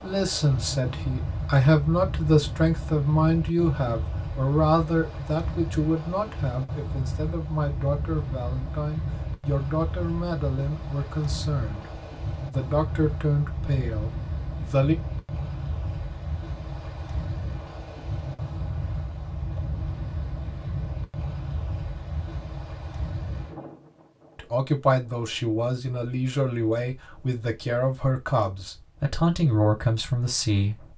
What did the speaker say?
Listen, said he, I have not the strength of mind you have, or rather that which you would not have if instead of my daughter Valentine, your daughter Madeline were concerned. The doctor turned pale. Occupied though she was in a leisurely way with the care of her cubs. A taunting roar comes from the sea.